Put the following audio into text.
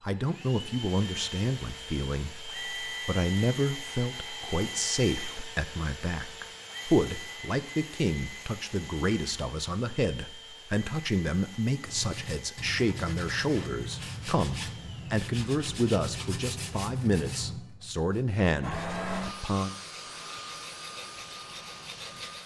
I don't know if you will understand my feeling, but I never felt quite safe at my back. Would, like the king, touch the greatest of us on the head, and touching them make such heads shake on their shoulders. Come and converse with us for just 5 minutes, sword in hand, upon